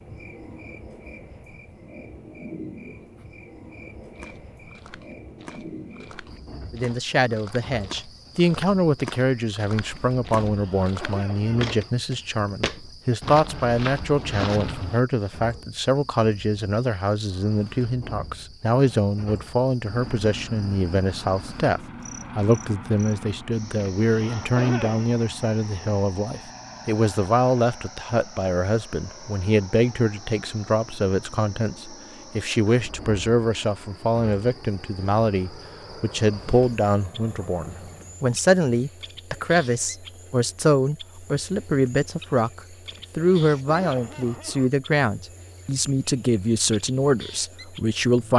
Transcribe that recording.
Within the shadow of the hedge, the encounter with the carriages having sprung upon Winterbourne's mind the image of Mrs. Charman. His thoughts by a natural channel went from her to the fact that several cottages and other houses in the 2 Hintocks, now his own, would fall into her possession in the event of South's death. I looked at them as they stood there weary and turning down the other side of the hill of life. It was the vial left at the hut by her husband, when he had begged her to take some drops of its contents, if she wished to preserve herself from falling a victim to the malady which had pulled down Winterbourne. When suddenly, a crevice, or stone, or slippery bit of rock threw her violently to the ground. Please me to give you certain orders, which you will find